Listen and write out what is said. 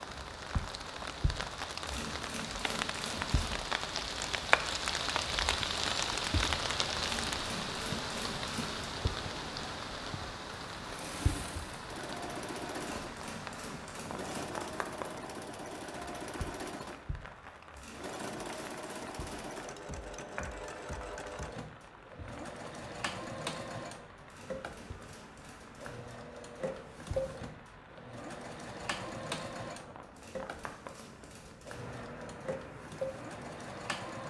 (no speech)